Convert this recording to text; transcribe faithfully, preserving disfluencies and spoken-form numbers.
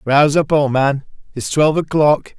Rouse up, old man. It's twelve o'clock.